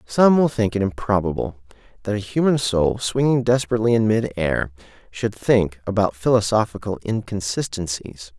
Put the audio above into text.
Some will think it improbable that a human soul swinging desperately in mid-air should think about philosophical inconsistencies.